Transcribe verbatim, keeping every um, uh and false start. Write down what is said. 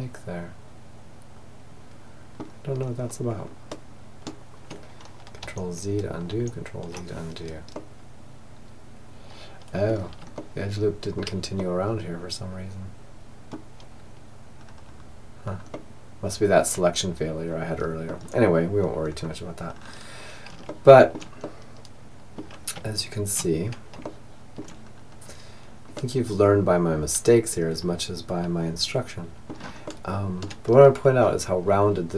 Like there. Don't know what that's about. Control Z to undo, Control Z to undo. Oh, the edge loop didn't continue around here for some reason. Huh. Must be that selection failure I had earlier. Anyway, we won't worry too much about that. But, as you can see, I think you've learned by my mistakes here as much as by my instruction. Um, but what I want to point out is how rounded this